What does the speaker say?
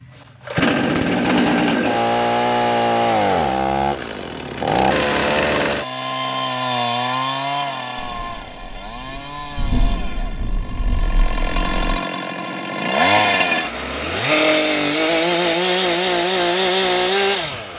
(no speech)